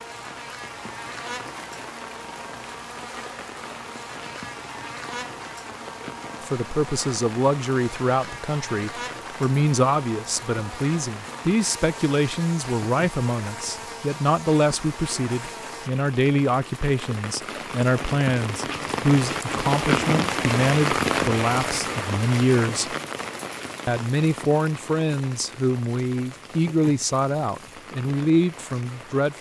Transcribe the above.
For the purposes of luxury throughout the country were means obvious but unpleasing. These speculations were rife among us, yet not the less we proceeded in our daily occupations and our plans, whose accomplishment demanded the lapse of many years. Had many foreign friends whom we eagerly sought out, and relieved from dreadful